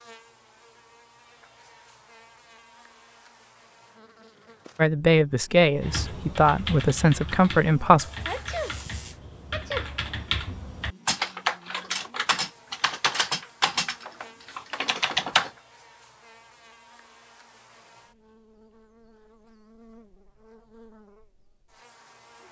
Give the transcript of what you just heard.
Where the Bay of Biscay is, he thought, with a sense of comfort impossible.